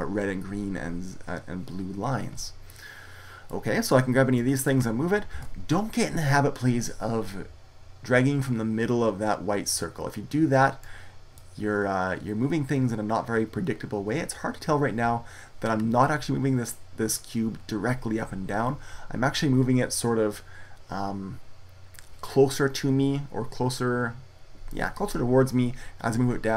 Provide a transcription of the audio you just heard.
red and green and blue lines. Okay, so I can grab any of these things and move it. Don't get in the habit, please, of dragging from the middle of that white circle. If you do that, you're moving things in a not very predictable way. It's hard to tell right now that I'm not actually moving this cube directly up and down. I'm actually moving it sort of closer to me, or closer towards me as I move it down.